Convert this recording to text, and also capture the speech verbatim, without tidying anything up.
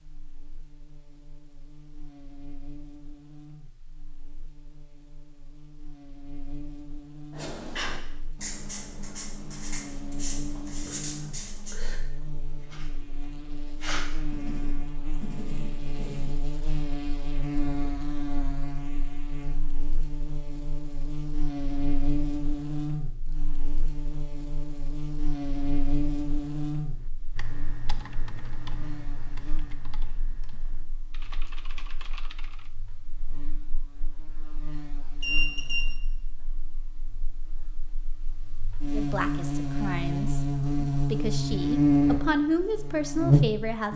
The blackest of crimes. Because she, upon whom his personal favor has